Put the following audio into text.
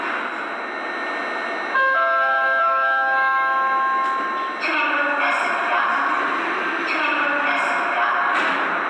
(no speech)